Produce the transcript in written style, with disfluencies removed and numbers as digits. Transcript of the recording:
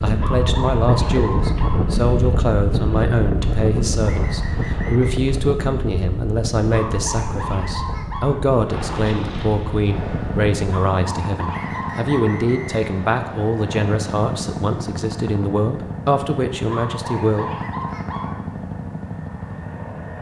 I have pledged my last jewels, sold your clothes on my own to pay his servants, who refused to accompany him unless I made this sacrifice. "O God," exclaimed the poor queen, raising her eyes to heaven, "have you indeed taken back all the generous hearts that once existed in the world? After which your majesty will..."